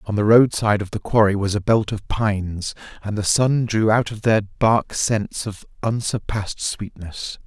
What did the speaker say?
On the roadside of the quarry was a belt of pines, and the sun drew out of their bark scents of unsurpassed sweetness.